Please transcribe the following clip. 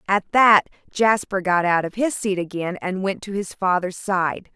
At that, Jasper got out of his seat again and went to his father's side.